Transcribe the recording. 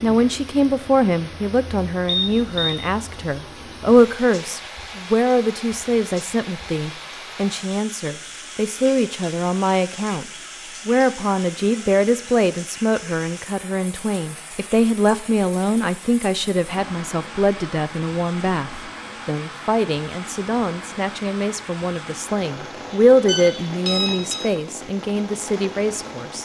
Now when she came before him, he looked on her and knew her and asked her, O accursed, where are the 2 slaves I sent with thee? And she answered, They slew each other on my account. Whereupon Ajib bared his blade and smote her and cut her in twain. If they had left me alone, I think I should have had myself bled to death in a warm bath. Then fighting, and Sidon, snatching a mace from one of the slain, wielded it in the enemy's face and gained the city racecourse.